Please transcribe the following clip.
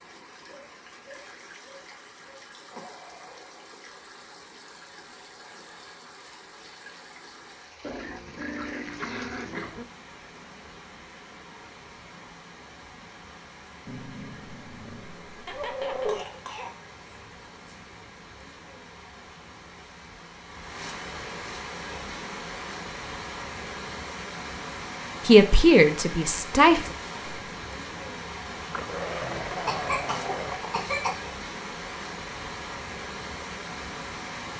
He appeared to be stifled.